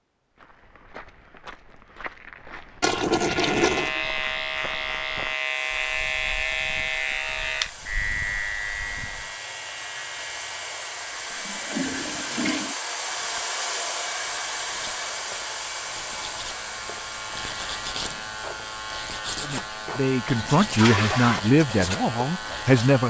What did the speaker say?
They confront you has not lived at all, has never